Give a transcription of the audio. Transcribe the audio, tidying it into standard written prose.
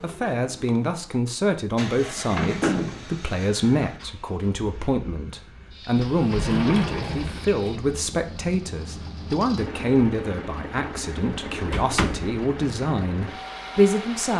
Affairs being thus concerted on both sides, the players met according to appointment, and the room was immediately filled with spectators, who either came thither by accident, curiosity, or design. Busy themselves.